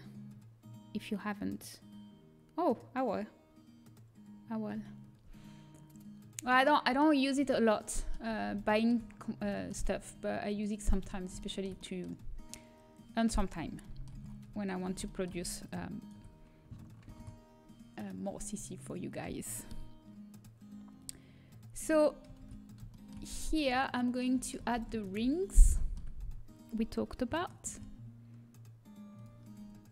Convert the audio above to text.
if you haven't. Oh, I will. Well, I don't use it a lot, buying stuff, but I use it sometimes, especially to earn some time when I want to produce more CC for you guys. So here I'm going to add the rings we talked about.